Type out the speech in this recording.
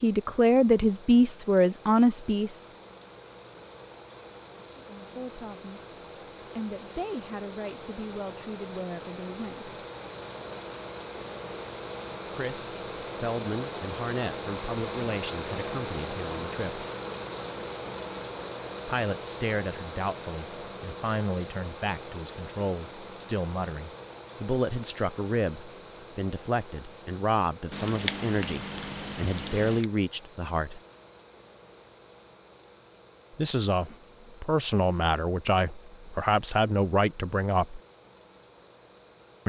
He declared that his beasts were as honest beasts in the whole province, and that they had a right to be well treated wherever they went. Chris, Feldman, and Harnett from Public Relations had accompanied him on the trip. Pilot stared at her doubtfully and finally turned back to his controls, still muttering. The bullet had struck a rib, been deflected and robbed of some of its energy, and had barely reached the heart. This is a personal matter which I perhaps have no right to bring up.